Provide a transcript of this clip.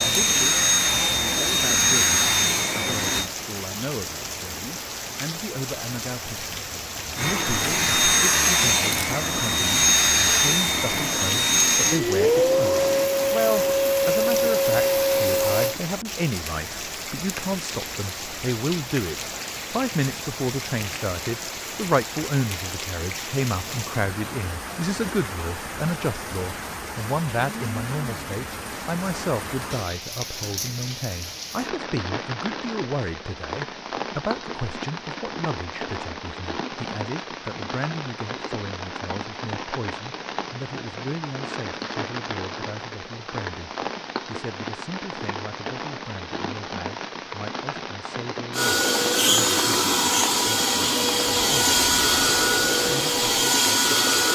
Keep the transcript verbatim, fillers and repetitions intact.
That ring, a very good school I know about Germany, and the Oberammergau picture. In this picture, sixty people have the continent in the same stuffy clothes that they wear at home. Well, as a matter of fact, Leopard, they haven't any right, but you can't stop them. They will do it. Five minutes before the train started, the rightful owners of the carriage came up and crowded in. This is a good law and a just law, and one that, in my normal state, I myself would die to uphold and maintain. I have been a good deal worried today about the question of what luggage to take with me. He added that the brandy you get at foreign hotels was mere poison, and that it was really unsafe to travel abroad without a bottle of brandy. He said that a simple thing like a bottle of brandy in your bag might often save your life.